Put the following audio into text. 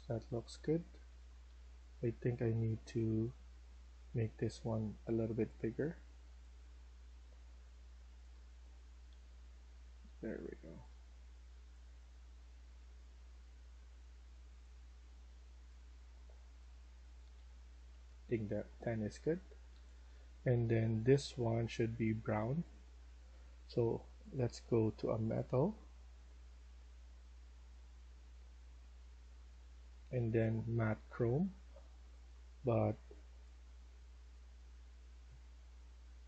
That looks good. I think I need to make this one a little bit bigger. There we go. I think that 10 is good. And then this one should be brown. So let's go to a metal. And then matte chrome. But